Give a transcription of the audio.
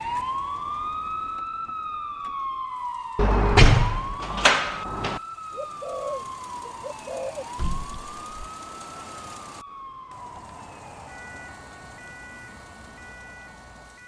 (no speech)